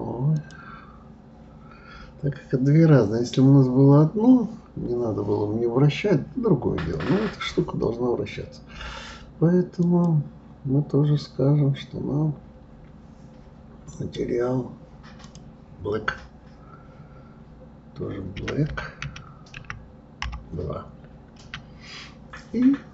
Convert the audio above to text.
Так как это две разные. Если у нас было одно, не надо было мне вращать, другое дело. Но эта штука должна вращаться. Поэтому мы тоже скажем, что нам материал Black. Тоже Black 2. И